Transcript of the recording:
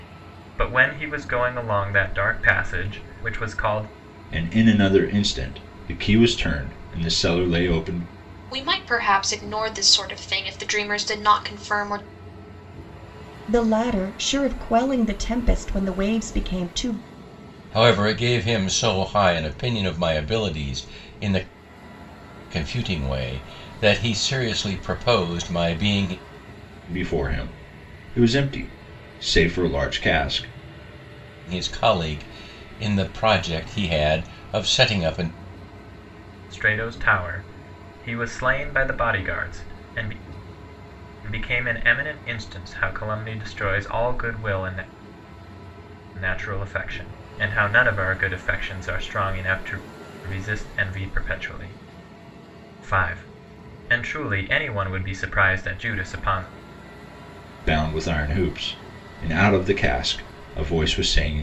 But when he was going along that dark passage, which was called... And in another instant, the key was turned, and the cellar lay open. We might perhaps ignore this sort of thing if the dreamers did not confirm or... The latter, sure of quelling the tempest when the waves became too... However, it gave him so high an opinion of my abilities in the confuting way, that he seriously proposed my being before him. It was empty, save for a large cask. His colleague in the project he had of setting up in Strato's tower. He was slain by the bodyguards, and became an eminent instance how calumny destroys all goodwill and natural affection, and how none of our good affections are strong enough to resist envy perpetually. 5. And truly anyone would be surprised at Judas upon bound with iron hoops, and out of the cask a voice was saying